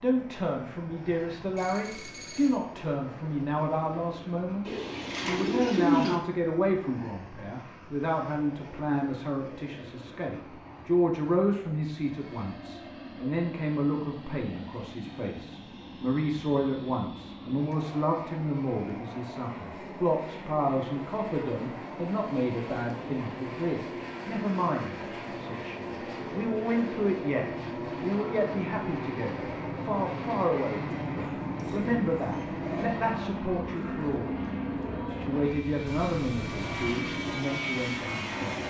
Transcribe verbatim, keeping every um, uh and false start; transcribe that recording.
Don't turn from me, dearest Alaric. Do not turn from me now at our last moment. You would know now how to get away from Granpere without having to plan a surreptitious escape. George arose from his seat at once, and then came a look of pain across his face. Marie saw it at once, and almost loved him the more because he suffered. Blocks, piles, and cofferdom had not made a bad thing for Brid. "Never mind," said she. "We will win through it yet. We will yet be happy together, far, far away from here. Remember that. Let that support you through all." She waited yet another minute or two, and then she went downstairs.